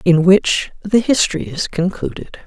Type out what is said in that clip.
in which the history is concluded.